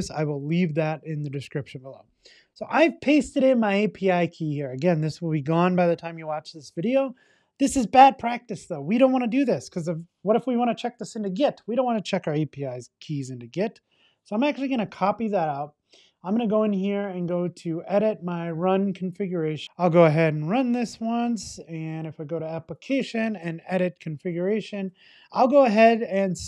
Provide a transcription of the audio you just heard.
I will leave that in the description below. So I've pasted in my API key here. Again, this will be gone by the time you watch this video. This is bad practice though. We don't want to do this because what if we want to check this into Git? We don't want to check our API keys into Git. So I'm actually going to copy that out. I'm going to go in here and go to edit my run configuration. I'll go ahead and run this once. And if I go to application and edit configuration, I'll go ahead and